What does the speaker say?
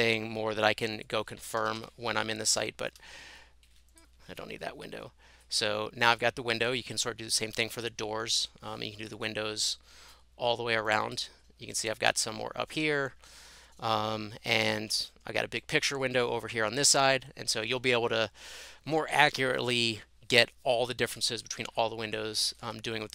saying more that I can go confirm when I'm in the site, but I don't need that window. So now I've got the window. You can sort of do the same thing for the doors. You can do the windows all the way around. You can see I've got some more up here, and I got a big picture window over here on this side, and so you'll be able to more accurately get all the differences between all the windows doing with